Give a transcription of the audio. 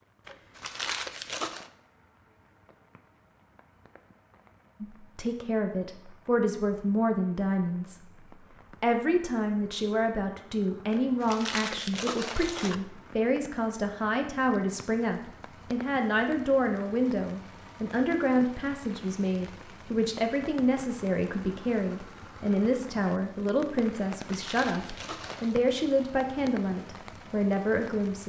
Take care of it, for it is worth more than diamonds. Every time that you are about to do any wrong action it will prick you." Fairies caused a high tower to spring up. It had neither door nor window. An underground passage was made, through which everything necessary could be carried, and in this tower the little Princess was shut up, and there she lived by candlelight, where never a glimpse of the sun came.